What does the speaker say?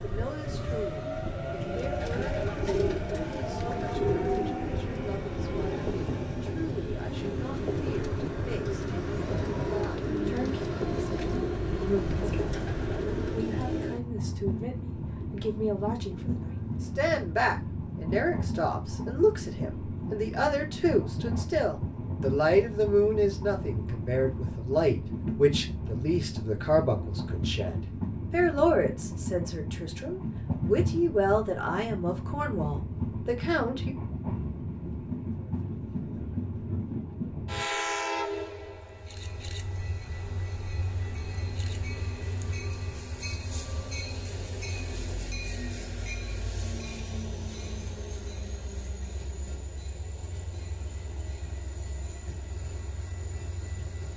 No, that's true. We're at a place where there is so much information that should not inspire fear. Truly, I should not fear to face anything. Turnkey, said, removing his cap. Will you have the kindness to admit me, and give me a lodging for the night? Stand back! And Eric stops and looks at him, and the other too stood still. The light of the moon is nothing compared with the light which the least of the carbuncles could shed. Fair lords, said Sir Tristram, wit ye well that I am of Cornwall. The count